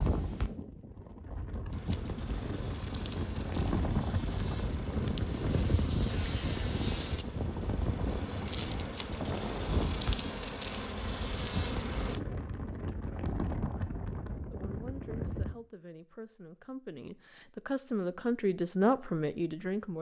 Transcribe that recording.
But when one drinks the health of any person and company, the custom of the country does not permit you to drink more